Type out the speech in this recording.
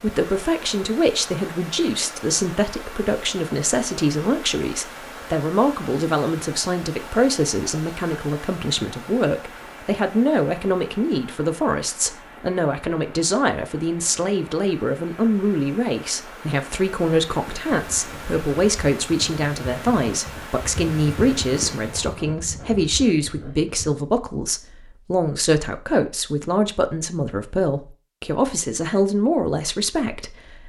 with the perfection to which they had reduced the synthetic production of necessities and luxuries, their remarkable development of scientific processes and mechanical accomplishment of work, they had no economic need for the forests, and no economic desire for the enslaved labour of an unruly race. They have three-cornered cocked hats, purple waistcoats reaching down to their thighs, buckskin knee breeches, red stockings, heavy shoes with big silver buckles, long surtout coats with large buttons and mother-of-pearl. Their offices are held in more or less respect,